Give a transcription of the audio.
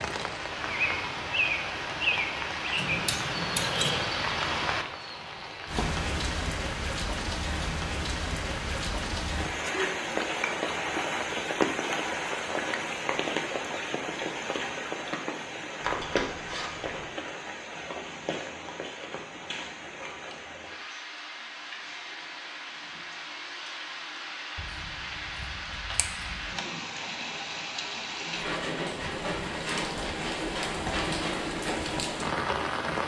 (no speech)